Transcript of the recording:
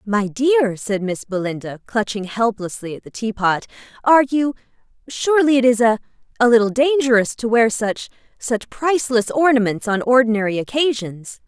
"My dear," said Miss Belinda, clutching helplessly at the teapot, "are you— surely it is a little dangerous to wear such priceless ornaments on ordinary occasions."